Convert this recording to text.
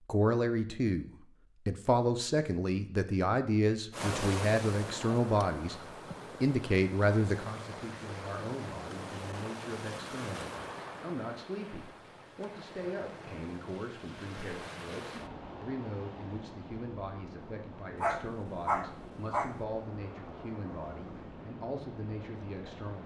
Corollary 2. It follows, secondly, that the ideas which we have of external bodies indicate rather the constitution of our own body than the nature of external bodies. I'm not sleepy. Want to stay up. Came in course from 3 pairs of lips. Every mode in which the human body is affected by external bodies must involve the nature of the human body and also the nature of the external